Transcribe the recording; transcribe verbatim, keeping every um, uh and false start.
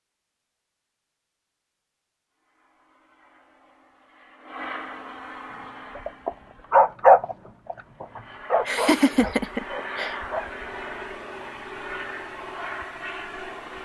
(no speech)